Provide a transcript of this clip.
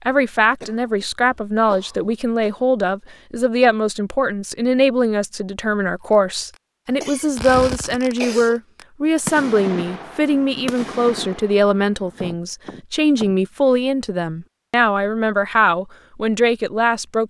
Every fact and every scrap of knowledge that we can lay hold of is of the utmost importance in enabling us to determine our course. And it was as though this energy were reassembling me, fitting me even closer to the elemental things, changing me fully into them. Now I remember how, when Drake at last broke